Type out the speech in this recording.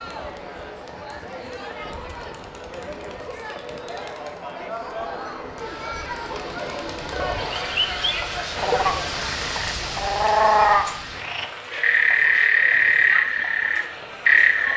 (no speech)